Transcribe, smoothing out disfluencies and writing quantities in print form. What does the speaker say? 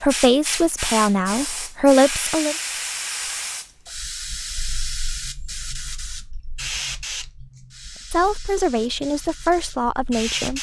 Her face was pale now, her lips a little... Self-preservation is the first law of nature.